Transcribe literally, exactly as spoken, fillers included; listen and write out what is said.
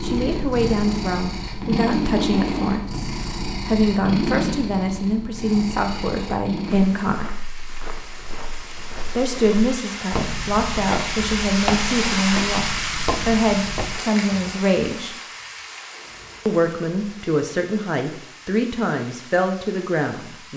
She made her way down to Rome without touching at Florence, having gone first to Venice and then proceeding southward by Ancona. There stood Missus Cutter, locked out, for she had no key to the wall, her head trembling with rage. The workman, to a certain height, three times fell to the ground.